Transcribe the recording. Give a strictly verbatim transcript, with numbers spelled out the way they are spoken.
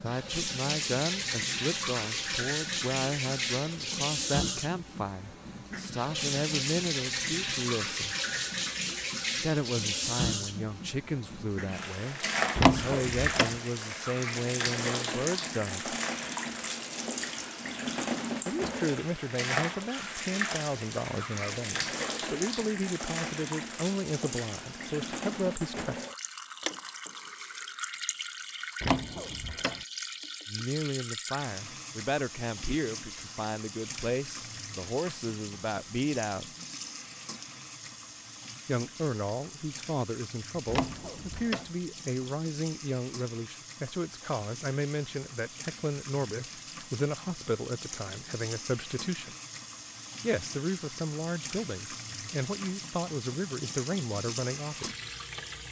I took my gun and slipped off towards where I had run across that campfire, stopping every minute or two to listen. Said it was a sign when young chickens flew that way. Hurry reckoned it was the same way when young birds done it. It is true that Mister Damon has about ten thousand dollars in our bank, but we believe he deposited it only as a blind, so as to cover up his tracks. Nearly in the fire. We better camp here if we can find a good place. The horses is about beat out. Young Ernol, whose father is in trouble, appears to be a rising young revolution. As to its cause, I may mention that Eklund Norbith was in a hospital at the time, having a substitution. Yes, the roof of some large building, and what you thought was a river is the rainwater running off it.